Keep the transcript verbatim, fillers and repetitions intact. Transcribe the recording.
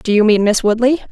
Do you mean Miss Woodley?